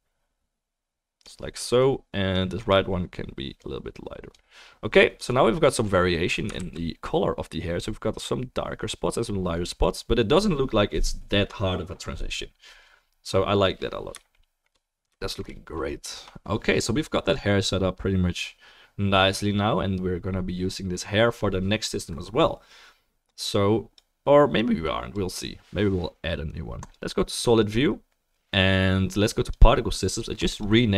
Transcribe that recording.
Just like so, and this right one can be a little bit lighter. Okay, so now we've got some variation in the color of the hair. So we've got some darker spots and some lighter spots, but it doesn't look like it's that hard of a transition. So I like that a lot. That's looking great. Okay, so we've got that hair set up pretty much nicely now, and we're gonna be using this hair for the next system as well. So, or maybe we aren't, we'll see. Maybe we'll add a new one. Let's go to solid view, and let's go to particle systems and just rename